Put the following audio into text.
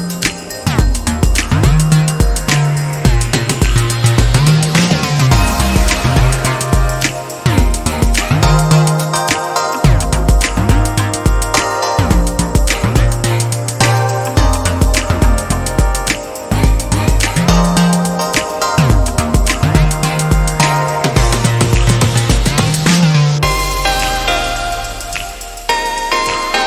(no speech)